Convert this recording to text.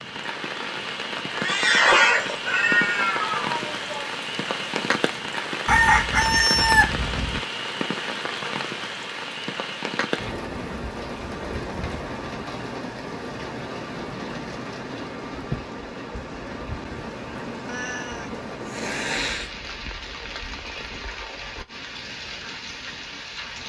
(no speech)